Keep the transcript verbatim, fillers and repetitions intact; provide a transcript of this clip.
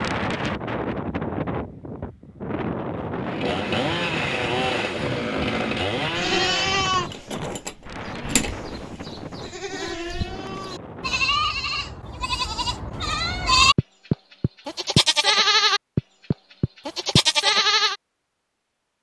(no speech)